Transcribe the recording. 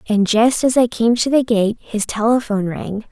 And just as I came to the gate, his telephone rang.